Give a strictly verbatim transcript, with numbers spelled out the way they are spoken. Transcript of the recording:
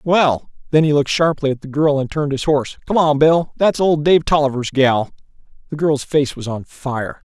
Well, then he looked sharply at the girl and turned his horse. Come on, Bill, that's old Dave Tolliver's gal. The girl's face was on fire.